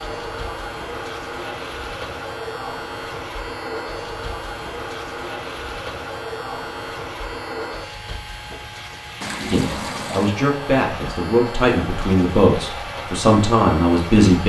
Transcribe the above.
I was jerked back as the rope tightened between the boats. For some time I was busy